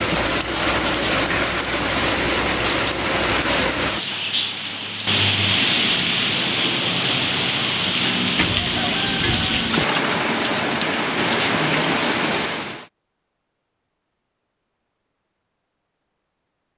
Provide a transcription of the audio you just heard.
(no speech)